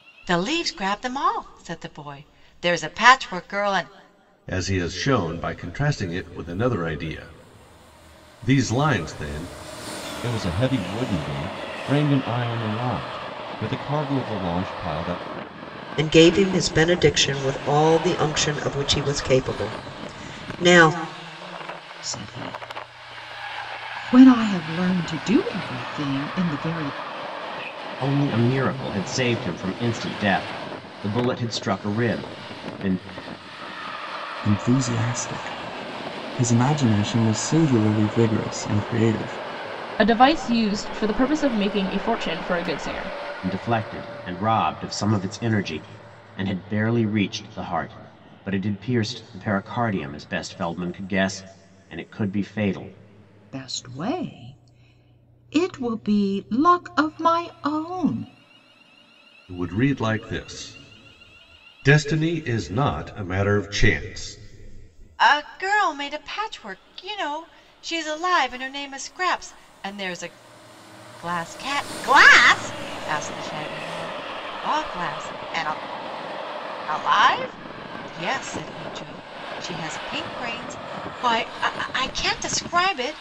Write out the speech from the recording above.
"The leaves grab them all," said the boy. "There's a Patchwork Girl and " as he has shown by contrasting it with another idea. These lines, then It was a heavy wooden boat, framed in iron and locked, with the cargo of the launch piled up, and gave him his benediction with all the unction of which he was capable. "Now," said he, "when I have learned to do everything in the very..." Only a miracle had saved him from instant death. The bullet had struck a rib, and... Enthusiastic. His imagination was singularly vigorous and creative. A device used for the purpose of making a fortune for a good singer. And deflected and robbed of some of its energy, and had barely reached the heart. But it had pierced the pericardium as best Feldman could guess, and it could be fatal. Best way? It will be luck of my own. It would read like this. Destiny is not a matter of chance. A girl made a patchwork, you know. She's alive and her name is Scraps. And there's a glass cat. Glass? Asked the Shaggy Man. All glass. And alive? Yes, said Ojo. She has pink brains. Why, I can't describe it.